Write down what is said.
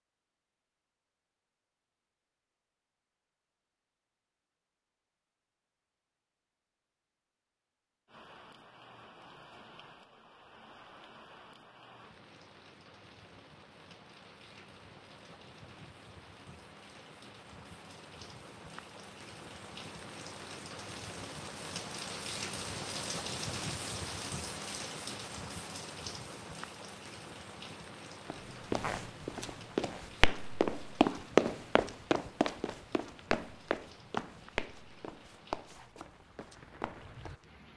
(no speech)